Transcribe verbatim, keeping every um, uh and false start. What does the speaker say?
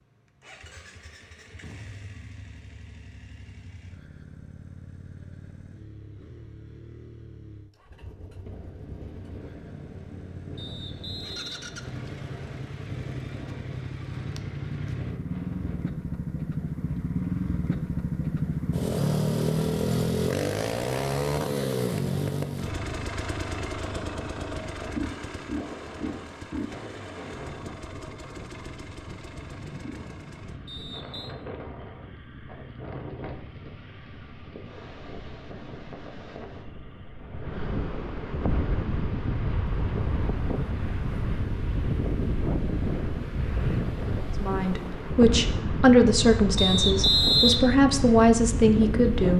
Which, under the circumstances, was perhaps the wisest thing he could do.